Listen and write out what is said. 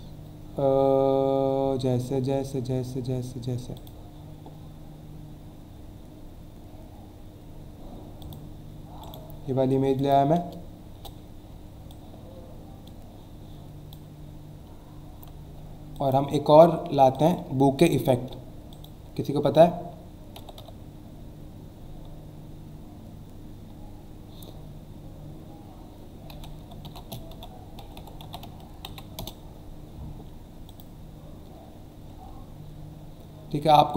जैसे जैसे जैसे जैसे जैसे ये वाली इमेज ले आया मैं। और हम एक और लाते हैं बूके इफेक्ट। किसी को पता है? ठीक है, आपको